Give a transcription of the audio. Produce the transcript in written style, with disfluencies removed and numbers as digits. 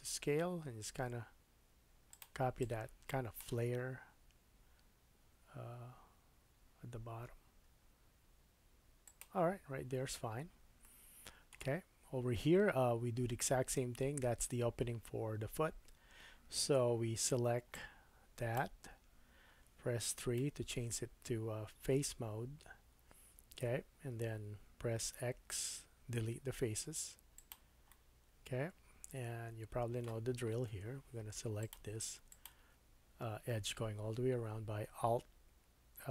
the scale and just kind of copy that kind of flare at the bottom. Alright, right there's fine. Okay, over here we do the exact same thing. That's the opening for the foot. So we select that, press 3 to change it to face mode. Okay, and then press X, delete the faces. Okay, and you probably know the drill here. We're going to select this edge going all the way around by Alt